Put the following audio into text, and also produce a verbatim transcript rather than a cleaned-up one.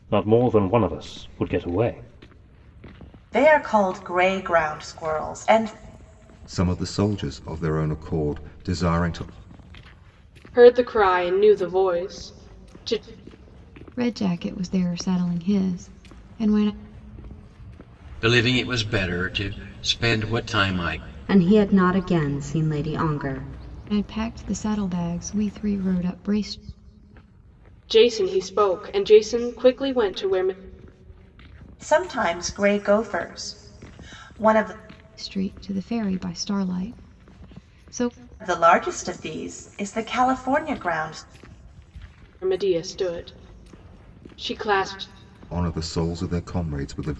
Not more than one of us would get away. They are called gray ground squirrels, and... Some of the soldiers, of their own accord, desiring to... Heard the cry and knew the voice. To... Red Jacket was there saddling his, and when... Believing it was better to spend what time I... And he had not again seen Lady Onger. I had packed the saddlebags, we three rode up braced... Jason he spoke, and Jason quickly went to where... Sometimes gray gophers. One of the... Street to the ferry by starlight. So... The largest of these is the California ground. Medea stood. She clasped... Honor the souls of their comrades with a...